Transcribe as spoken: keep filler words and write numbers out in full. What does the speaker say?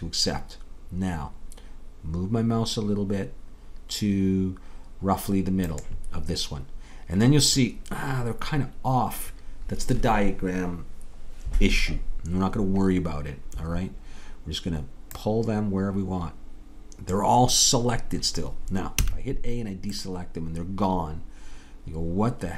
accept. Now, move my mouse a little bit to roughly the middle of this one. And then you'll see, ah, they're kind of off. That's the diagram issue. We're not going to worry about it, all right? We're just going to pull them wherever we want. They're all selected still. Now, if I hit A and I deselect them and they're gone, you go, what the